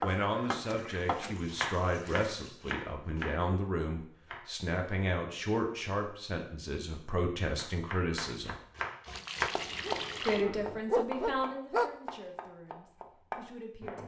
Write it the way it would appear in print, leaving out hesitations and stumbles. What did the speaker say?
When on the subject, he would stride restlessly up and down the room, snapping out short, sharp sentences of protest and criticism. Greater difference would be found in the furniture of the rooms, which would appear to